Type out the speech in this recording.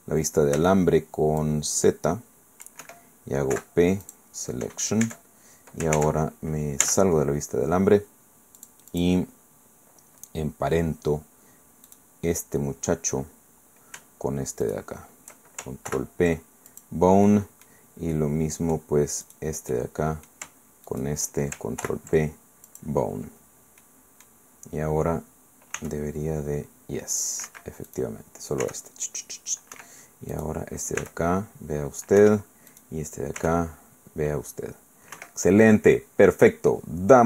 la vista de alambre con Z y hago P, Selection, y ahora me salgo de la vista de alambre y emparento este muchacho con este de acá. Control P, Bone, y lo mismo pues este de acá con este, Control P, Bone. Y ahora debería de, yes, efectivamente, solo este. Y ahora este de acá, vea usted, y este de acá, vea usted. Excelente, perfecto.